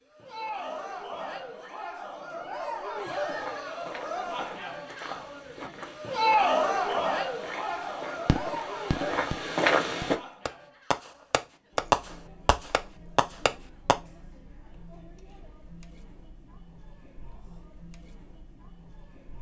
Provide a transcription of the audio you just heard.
(no speech)